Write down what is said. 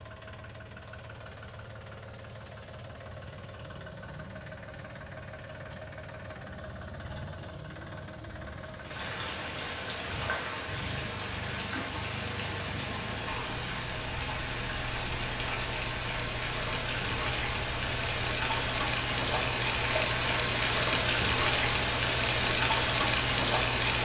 (no speech)